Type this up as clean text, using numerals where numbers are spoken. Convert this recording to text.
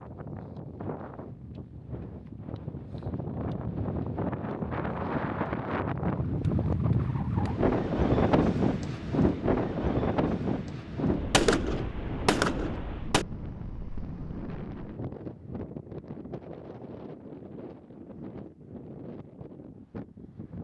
(no speech)